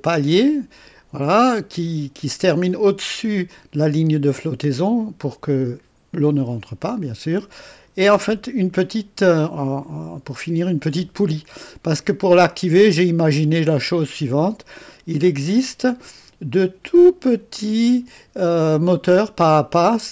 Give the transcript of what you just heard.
palier, voilà, qui se termine au-dessus de la ligne de flottaison pour que l'eau ne rentre pas, bien sûr. Et en fait, pour finir, une petite poulie. Parce que pour l'activer, j'ai imaginé la chose suivante. Il existe de tout petits moteurs pas à pas